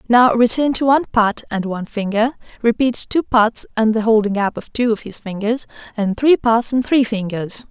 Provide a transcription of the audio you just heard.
Now return to one pad and one finger, repeat 2 pads and the holding gap of 2 of his fingers, and 3 pads and 3 fingers.